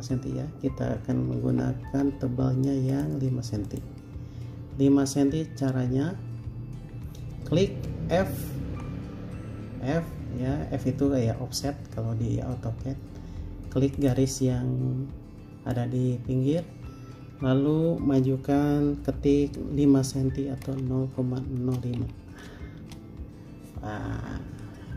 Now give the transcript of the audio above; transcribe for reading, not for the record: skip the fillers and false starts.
cm ya. Kita akan menggunakan tebalnya yang 5 cm. 5 cm caranya klik F ya, F itu kayak offset kalau di AutoCAD. Klik garis yang ada di pinggir, lalu majukan, ketik 5 cm atau 0,05.